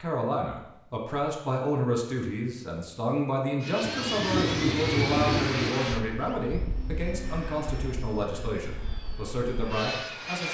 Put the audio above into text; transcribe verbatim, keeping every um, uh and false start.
Carolina, oppressed by onerous duties and stung by the injustice of her refusal to allow for the ordinary remedy against unconstitutional legislation, asserted the right, as a